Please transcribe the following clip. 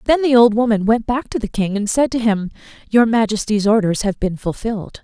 Then the old woman went back to the king and said to him, "Your Majesty's orders have been fulfilled."